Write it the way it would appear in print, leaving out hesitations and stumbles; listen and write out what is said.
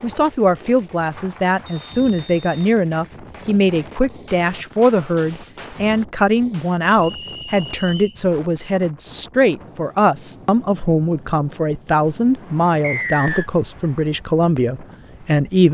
We saw through our field glasses that, as soon as they got near enough, he made a quick dash for the herd, and cutting one out, had turned it so it was headed straight for us, some of whom would come for 1,000 miles down the coast from British Columbia, and even